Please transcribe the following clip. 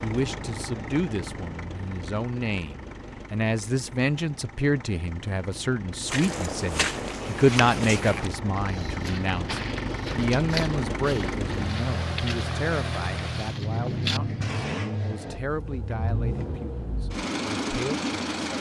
He wished to subdue this woman in his own name, and as this vengeance appeared to him to have a certain sweetness in it, he could not make up his mind to renounce it. The young man was brave, as we know. He was terrified of that wild countenance, those terribly dilated pupils, those pale cheeks,